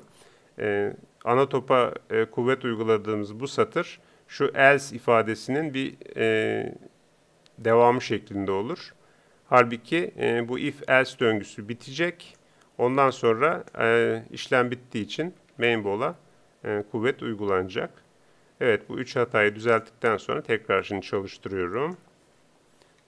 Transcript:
Ana topa kuvvet uyguladığımız bu satır şu else ifadesinin bir devamı şeklinde olur. Halbuki bu if-else döngüsü bitecek. Ondan sonra işlem bittiği için main ball'a kuvvet uygulanacak. Evet, bu 3 hatayı düzelttikten sonra tekrar şimdi çalıştırıyorum.